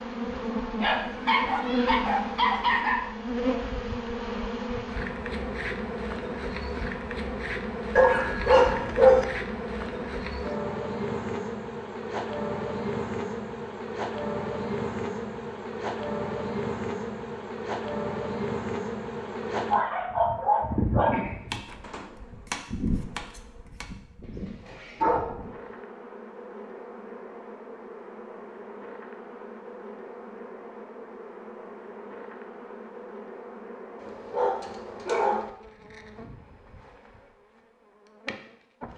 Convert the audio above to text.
(no speech)